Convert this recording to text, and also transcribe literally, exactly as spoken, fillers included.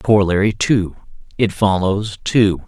Corollary two. It follows, two.